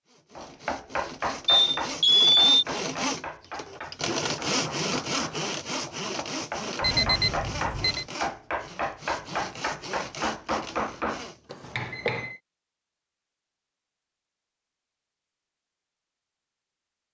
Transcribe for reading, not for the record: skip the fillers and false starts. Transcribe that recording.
(no speech)